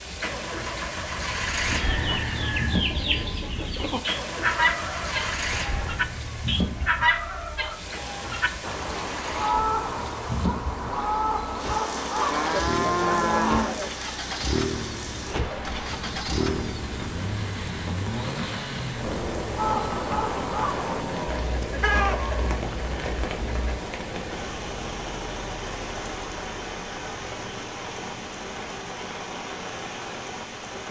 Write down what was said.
(no speech)